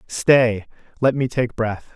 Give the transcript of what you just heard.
Stay, let me take breath.